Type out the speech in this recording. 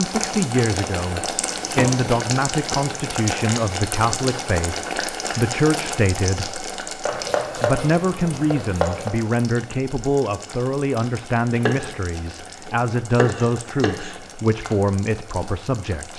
60 years ago, in the dogmatic constitution of the Catholic faith, the Church stated, "But never can reason be rendered capable of thoroughly understanding mysteries, as it does those truths which form its proper subject."